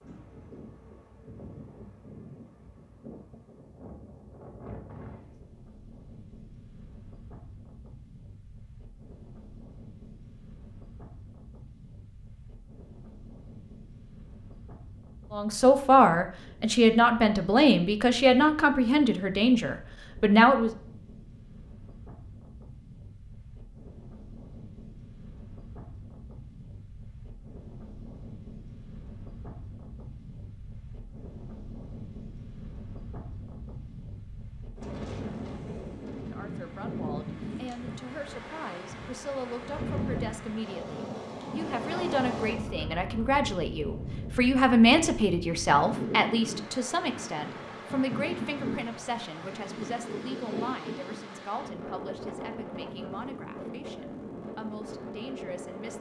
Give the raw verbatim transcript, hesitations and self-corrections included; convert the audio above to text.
Along so far, and she had not been to blame because she had not comprehended her danger. But now it was Arthur Brunwald, and to her surprise, Priscilla looked up from her desk immediately. You have really done a great thing, and I congratulate you, for you have emancipated yourself, at least to some extent, from the great fingerprint obsession which has possessed the legal mind ever since Galton published his epoch-making monograph, A most dangerous and misleading